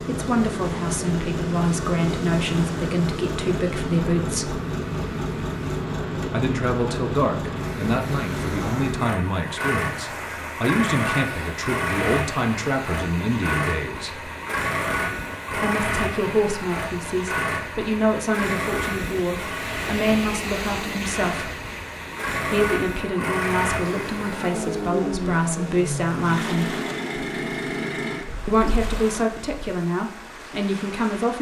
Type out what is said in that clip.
It's wonderful how soon people rise grand notions begin to get too big for their boots. I didn't travel till dark, and that night, for the only time in my experience, I used in camping a trick of the old-time trappers in the Indian days. I must take your horse, Mark, he says, but you know it's only the fortune of war. A man must look after himself. Here the impudent young rascal looked in my face as bold as brass and burst out laughing. You won't have to be so particular now, and you can come as often